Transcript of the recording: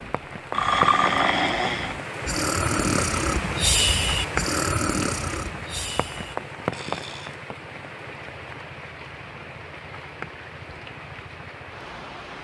(no speech)